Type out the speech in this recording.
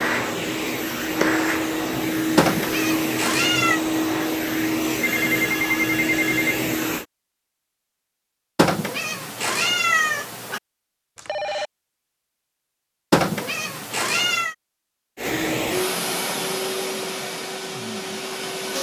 (no speech)